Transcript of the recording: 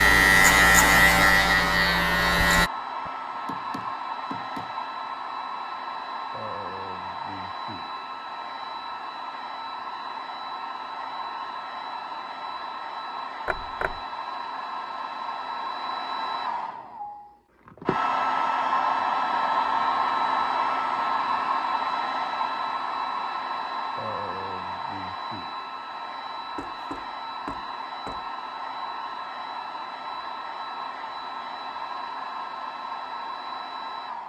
(no speech)